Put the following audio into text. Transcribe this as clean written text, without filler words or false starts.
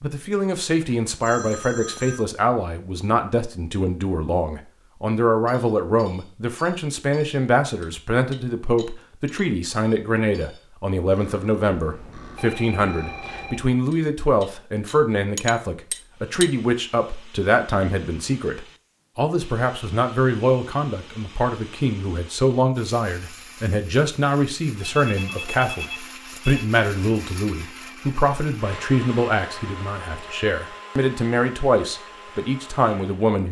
But the feeling of safety inspired by Frederick's faithless ally was not destined to endure long. On their arrival at Rome, the French and Spanish ambassadors presented to the Pope the treaty signed at Granada on the 11th of November, 1500, between Louis XII and Ferdinand the Catholic, a treaty which up to that time had been secret. All this perhaps was not very loyal conduct on the part of the king who had so long desired, and had just now received the surname of Catholic, but it mattered little to Louis, who profited by treasonable acts he did not have to share. Permitted to marry twice, but each time with a woman